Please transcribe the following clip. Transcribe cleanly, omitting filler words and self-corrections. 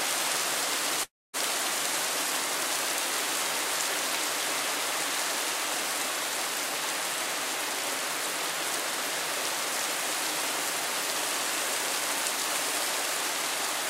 (no speech)